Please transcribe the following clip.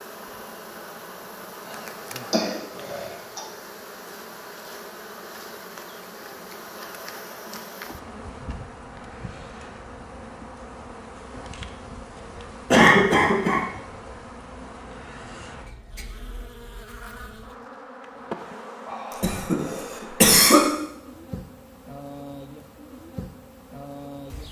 (no speech)